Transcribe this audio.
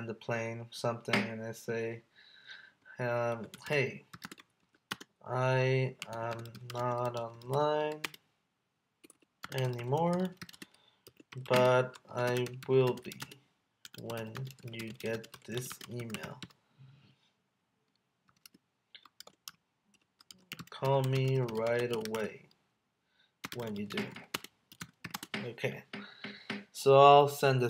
the plane something, and I say, hey, I am not online anymore, but I will be when you get this email. Call me right away when you do. Okay, so I'll send a